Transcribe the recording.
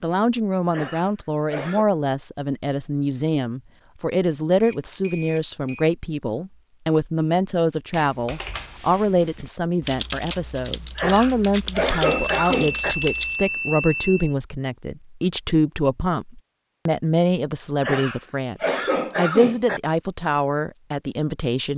The lounging room on the ground floor is more or less of an Edison museum, for it is littered with souvenirs from great people and with mementos of travel, all related to some event or episode. Along the length of the pipe were outlets to which thick rubber tubing was connected, each tube to a pump. I met many of the celebrities of France. I visited the Eiffel Tower at the invitation